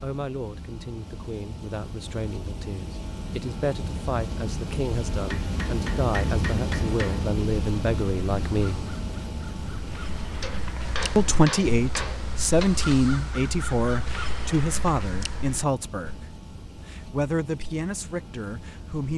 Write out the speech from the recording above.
"O my lord," continued the queen, without restraining her tears, "it is better to fight as the king has done, and to die, as perhaps he will, than live in beggary like me." 28, 1784, to his father in Salzburg. Whether the pianist Richter, whom he